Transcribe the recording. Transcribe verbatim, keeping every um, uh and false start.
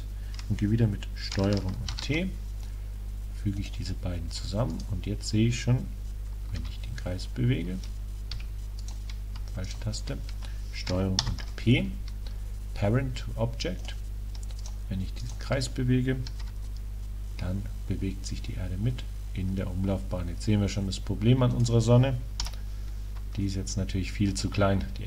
und gehe wieder mit Steuerung und T, füge ich diese beiden zusammen und jetzt sehe ich schon, wenn ich den Kreis bewege, falsche Taste, Steuerung und P, Parent to Object, wenn ich diesen Kreis bewege, dann bewegt sich die Erde mit in der Umlaufbahn. Jetzt sehen wir schon das Problem an unserer Sonne, die ist jetzt natürlich viel zu klein. Die